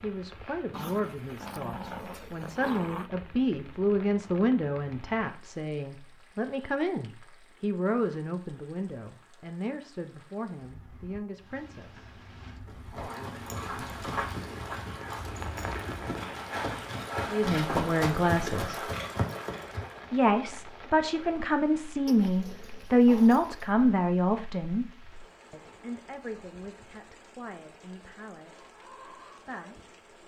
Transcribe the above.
He was quite absorbed in his thoughts when suddenly a bee flew against the window and tapped, saying, "Let me come in." He rose and opened the window, and there stood before him the youngest princess. Saved him from wearing glasses. "Yes, but you can come and see me, though you've not come very often." And everything was kept quiet in the palace. But